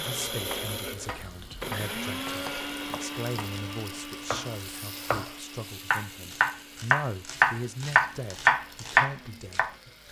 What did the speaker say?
As Steve handed his account, Ned jumped up, exclaiming in a voice which showed how hope struggled within him. No, he is not dead. He can't be dead.